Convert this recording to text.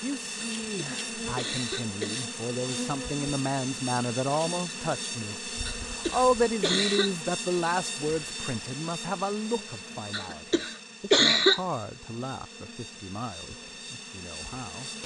You see, I continued, for there was something in the man's manner that almost touched me. All that is needed is that the last words printed must have a look of finality. It's not hard to laugh for 50 miles, if you know how.